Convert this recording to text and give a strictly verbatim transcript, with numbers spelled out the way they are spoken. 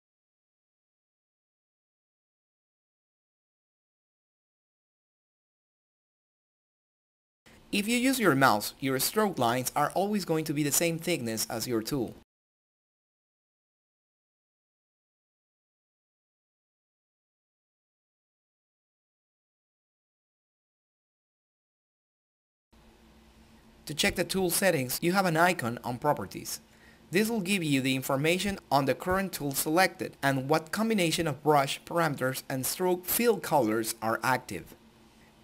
If you use your mouse, your stroke lines are always going to be the same thickness as your tool. To check the tool settings, you have an icon on Properties. This will give you the information on the current tool selected and what combination of brush parameters and stroke fill colors are active.